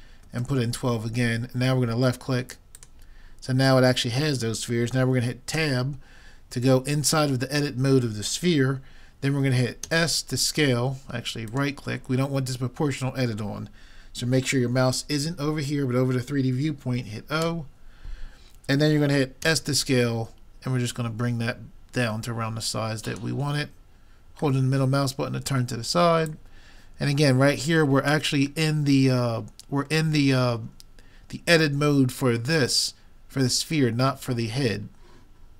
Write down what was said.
and put in 12 again. Now we're going to left click. So now it actually has those spheres. Now we're going to hit Tab to go inside of the edit mode of the sphere. Then we're going to hit S to scale. Actually right click. We don't want this proportional edit on. So make sure your mouse isn't over here but over the 3D viewpoint. Hit O. And then you're going to hit S to scale, and we're just going to bring that down to around the size that we want it. Holding the middle mouse button to turn to the side. And again, right here we're actually in the edit mode for this, for the sphere, not for the head.